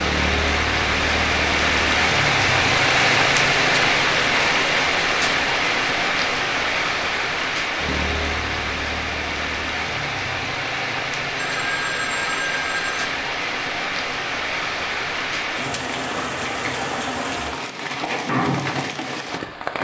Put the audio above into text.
(no speech)